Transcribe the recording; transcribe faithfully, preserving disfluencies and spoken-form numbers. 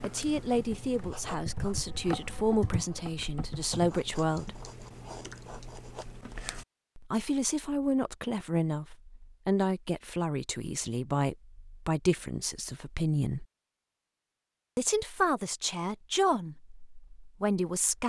A tea at Lady Theobald's house constituted a formal presentation to the Slowbridge world. I feel as if I were not clever enough, and I get flurried too easily by, by differences of opinion. Sit in Father's chair, John. Wendy was scowling.